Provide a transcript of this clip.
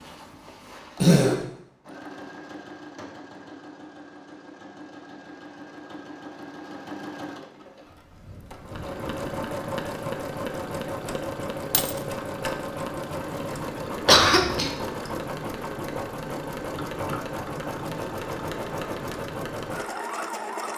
(no speech)